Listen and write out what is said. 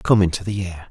come into the air.